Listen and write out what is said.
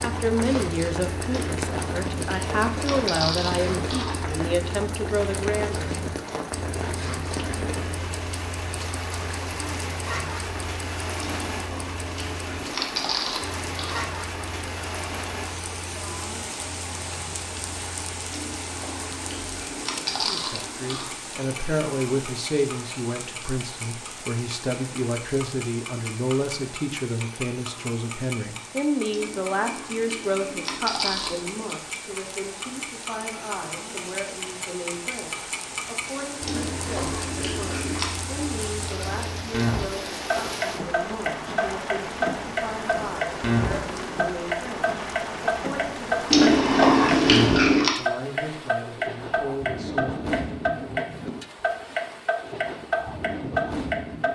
After many years of fruitless effort, I have to allow that I am weak in the attempt to grow the grandeur. And apparently with his savings he went to Princeton, where he studied electricity under no less a teacher than the famous Joseph Henry. In these, the last year's growth was cut back in much to within 2 to 5 eyes from where it leaves the main branch. According to the in these, the last year's growth was cut back in much to within 2 to 5 eyes from where it leaves the main branch. According to the